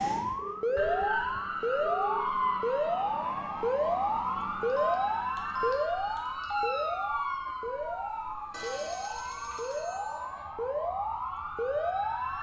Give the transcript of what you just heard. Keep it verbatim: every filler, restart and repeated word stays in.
(no speech)